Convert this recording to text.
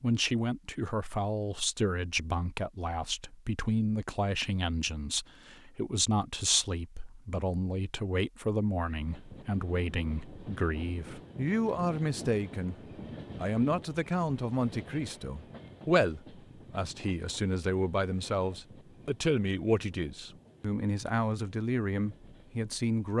when she went to her foul steerage bunk at last, between the clashing engines, it was not to sleep, but only to wait for the morning, and waiting, grieve. You are mistaken. I am not the Count of Monte Cristo. Well, asked he as soon as they were by themselves, tell me what it is. Whom in his hours of delirium he had seen grow